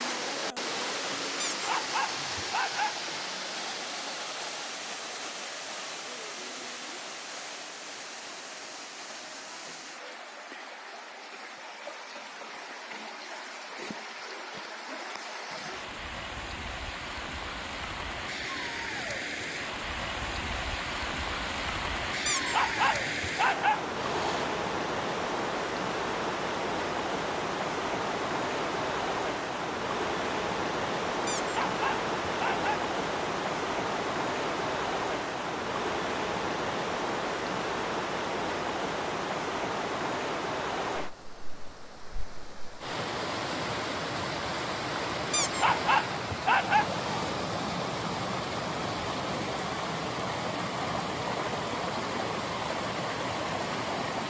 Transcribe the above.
(no speech)